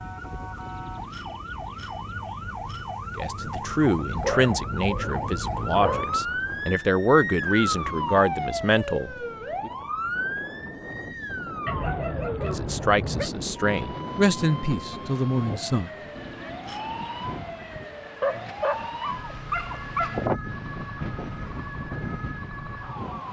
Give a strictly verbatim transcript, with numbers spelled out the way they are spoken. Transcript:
as to the true, intrinsic nature of physical objects, and if there were good reason to regard them as mental, because it strikes us as strange. Rest in peace till the morning sun.